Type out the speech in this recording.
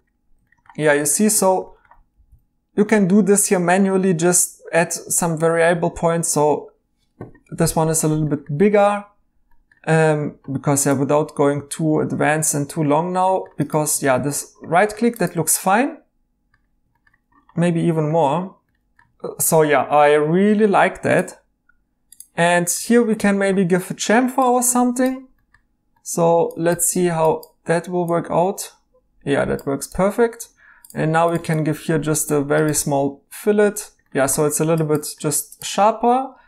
Yeah, you see, so you can do this here manually, just add some variable points. So this one is a little bit bigger, because yeah, without going too advanced and too long now, because yeah, this right click, that looks fine. Maybe even more. So yeah, I really like that. And here we can maybe give a chamfer or something. So let's see how that will work out. Yeah, that works perfect. And now we can give here just a very small fillet. Yeah, so it's a little bit just sharper.